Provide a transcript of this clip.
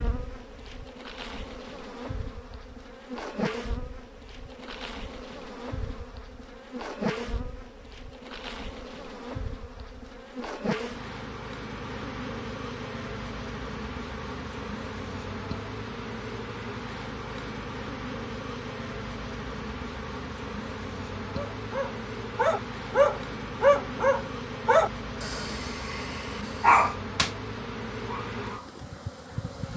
(no speech)